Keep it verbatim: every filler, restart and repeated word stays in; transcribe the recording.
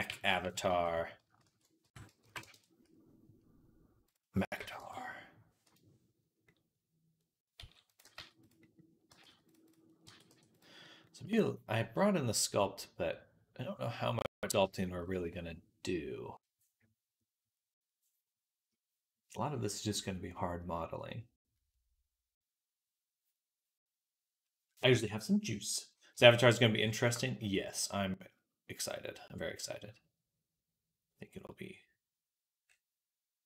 Mac avatar. Mactar. So I brought in the sculpt, but I don't know how much sculpting we're really going to do. A lot of this is just going to be hard modeling. I usually have some juice. This avatar is going to be interesting. Yes, I'm excited. I'm very excited. I think it'll be